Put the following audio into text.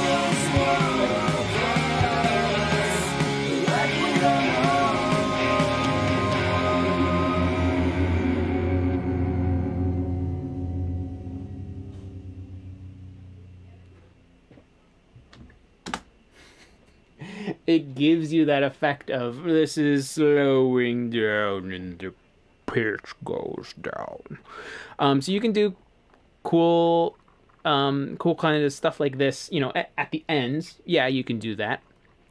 It gives you that effect of this is slowing down and the pitch goes down. So you can do cool kind of stuff like this, you know, at the ends. Yeah, you can do that.